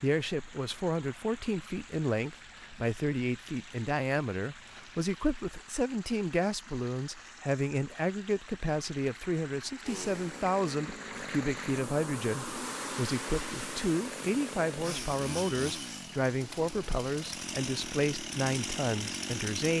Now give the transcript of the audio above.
The airship was 414 feet in length by 38 feet in diameter, was equipped with 17 gas balloons having an aggregate capacity of 367,000 cubic feet of hydrogen, was equipped with 2 85 horsepower motors driving 4 propellers and displaced 9 tons, enters aim.